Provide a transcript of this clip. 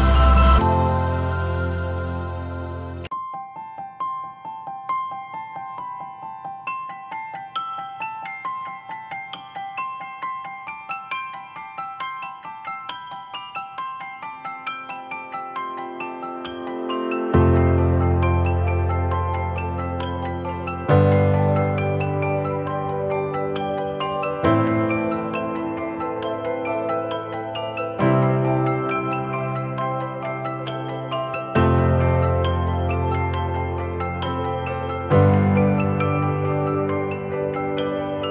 (no speech)